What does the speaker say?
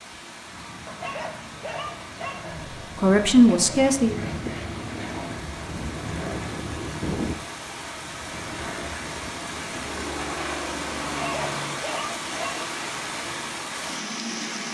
Corruption was scarcely